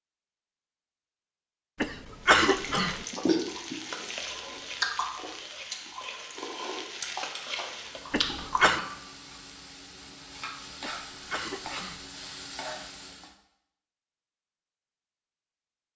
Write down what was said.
(no speech)